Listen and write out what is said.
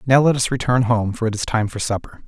Now let us return home, for it is time for supper."